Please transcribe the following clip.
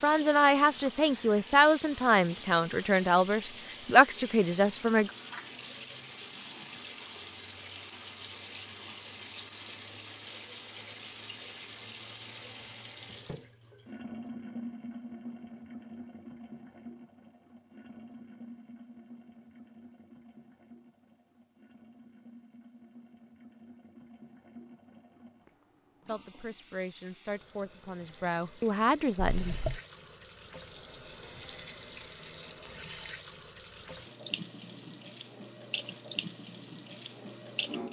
"Franz and I have to thank you 1,000 times, Count," returned Albert. "You extricated us from a felt the perspiration start forth upon his brow. Who had resigned him?